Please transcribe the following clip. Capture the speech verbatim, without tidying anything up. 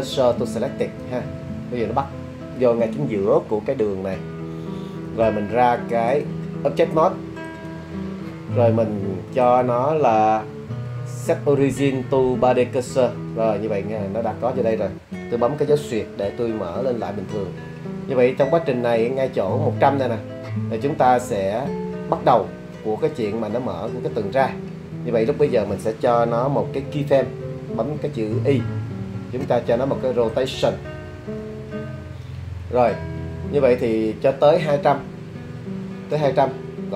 So tôi selected ha. Bây giờ nó bắt vô ngay chính giữa của cái đường này. Rồi mình ra cái Object Mode. Rồi mình cho nó là Set Origin to ba D Cursor. Rồi như vậy nha, nó đã có cho đây rồi. Tôi bấm cái dấu xuyệt để tôi mở lên lại bình thường. Như vậy trong quá trình này ngay chỗ một trăm này nè, thì chúng ta sẽ bắt đầu của cái chuyện mà nó mở của cái tường ra. Như vậy lúc bây giờ mình sẽ cho nó một cái keyframe, bấm cái chữ Y, chúng ta cho nó một cái rotation. Rồi như vậy thì cho tới hai trăm, tới hai trăm